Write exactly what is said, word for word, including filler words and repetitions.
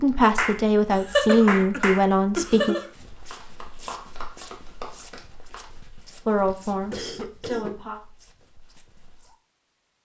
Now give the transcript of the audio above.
couldn't pass the day without seeing you," he went on, speaking plural form, still with pause.